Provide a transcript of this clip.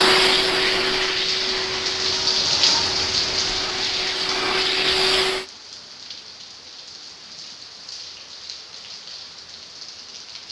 (no speech)